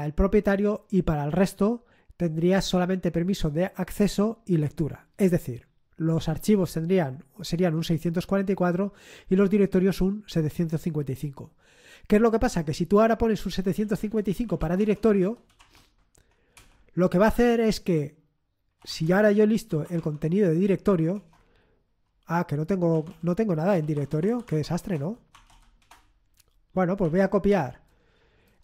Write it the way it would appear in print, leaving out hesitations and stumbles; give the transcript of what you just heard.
el propietario y para el resto tendría solamente permiso de acceso y lectura. Es decir, los archivos serían un 644 y los directorios un 755. ¿Qué es lo que pasa? Que si tú ahora pones un 755 para directorio, lo que va a hacer es que si ahora yo listo el contenido de directorio... que no tengo nada en directorio. Qué desastre, ¿no? Bueno, pues voy a copiar